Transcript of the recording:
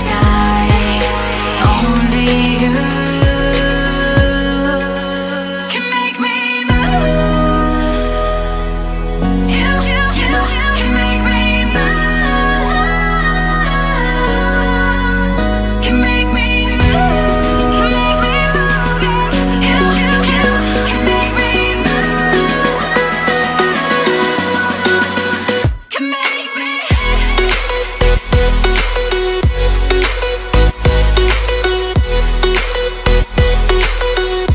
sky. Only you can make me move. You can make me move. Can make me move. Can make me move. You can make me move. Can make me.